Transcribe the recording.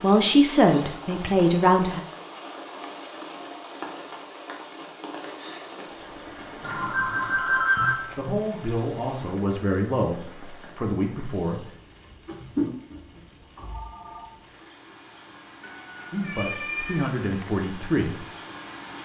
While she sewed, they played around her. The whole bill also was very low for the week before, but $343.